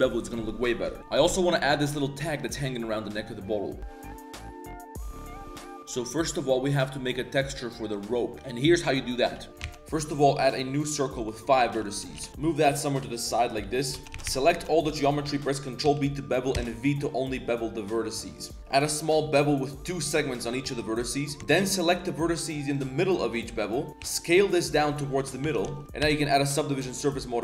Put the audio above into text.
bevel, it's gonna look way better. I also want to add this little tag that's hanging around the neck of the bottle. So first of all, we have to make a texture for the rope, and here's how you do that. First of all, add a new circle with 5 vertices. Move that somewhere to the side like this. Select all the geometry, press Ctrl B to bevel and V to only bevel the vertices. Add a small bevel with 2 segments on each of the vertices. Then select the vertices in the middle of each bevel. Scale this down towards the middle. And now you can add a subdivision surface mode